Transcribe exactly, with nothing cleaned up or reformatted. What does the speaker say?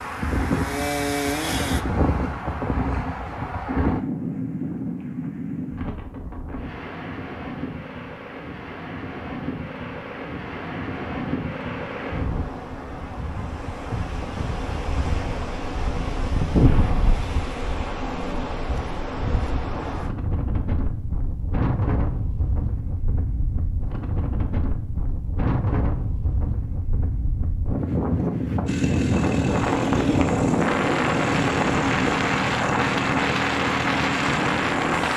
(no speech)